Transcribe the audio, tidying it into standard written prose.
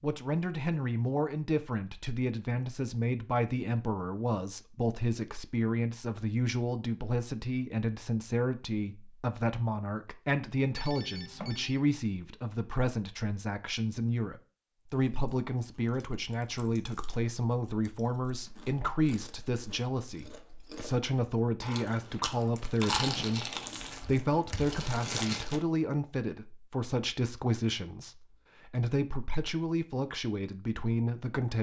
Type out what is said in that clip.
What rendered Henry more indifferent to the advances made by the emperor was, both his experience of the usual duplicity and insincerity of that monarch, and the intelligence which he received of the present transactions in Europe. The republican spirit which naturally took place among the reformers increased this jealousy. Such an authority as to call up their attention, they felt their capacity totally unfitted for such disquisitions, and they perpetually fluctuated between the contentious